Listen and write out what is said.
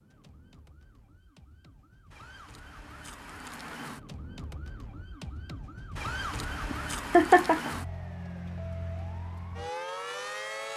(no speech)